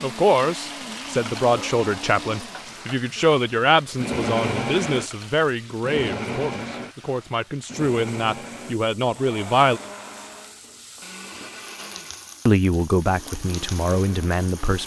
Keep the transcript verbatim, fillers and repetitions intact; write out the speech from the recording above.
"Of course," said the broad-shouldered chaplain, "if you could show that your absence was on business of very grave importance, the courts might construe in that you had not really violated." "You will go back with me tomorrow and demand the purse